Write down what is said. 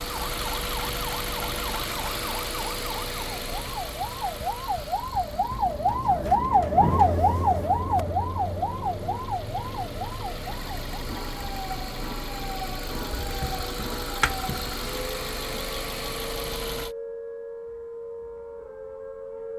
(no speech)